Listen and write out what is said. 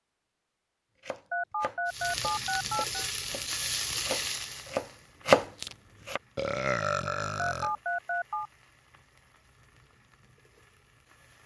(no speech)